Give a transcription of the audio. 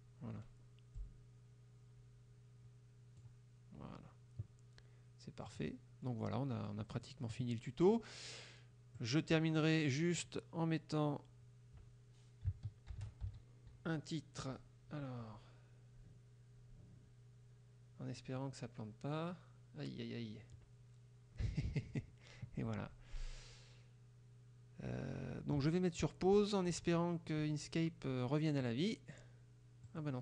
Voilà. Voilà. C'est parfait. Donc voilà, on a pratiquement fini le tuto. Je terminerai juste en mettant un titre. Alors, en espérant que ça ne plante pas. Aïe, aïe, aïe. Et voilà. Donc je vais mettre sur pause en espérant que Inkscape revienne à la vie. Ah ben non.